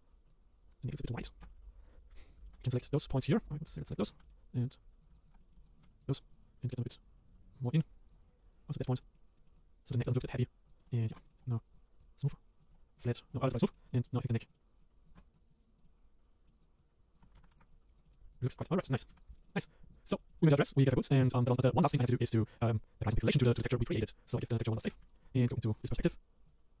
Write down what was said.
Make it a bit white. You can select those points here. I will select those and get them a bit more in. Also that point. So the neck doesn't look that heavy. And yeah, now smooth, flat. No, alles by smooth. And now I think the neck looks quite alright. Nice, nice. So we made our dress. We get the boots, and the one last thing I have to do is to apply some pixelation to the texture we created. So I give the texture one last save and go into this perspective.